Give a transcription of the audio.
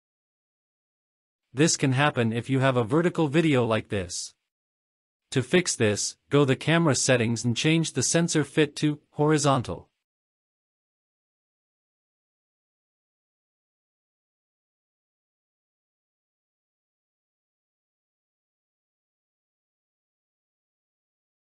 This can happen if you have a vertical video like this. To fix this, go to the camera settings and change the sensor fit to horizontal.